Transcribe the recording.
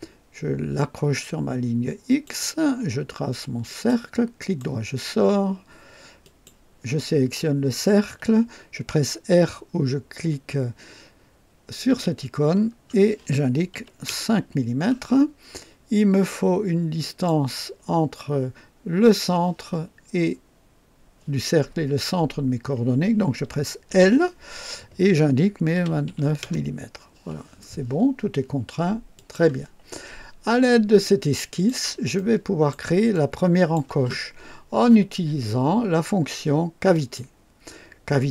Je l'accroche sur ma ligne X, je trace mon cercle, clic droit, je sors, je sélectionne le cercle, je presse R ou je clique sur cette icône et j'indique 5 mm. Il me faut une distance entre le centre du cercle et le centre de mes coordonnées, donc je presse L et j'indique mes 29 mm. Voilà, c'est bon, tout est contraint, très bien. À l'aide de cette esquisse, je vais pouvoir créer la première encoche en utilisant la fonction cavité.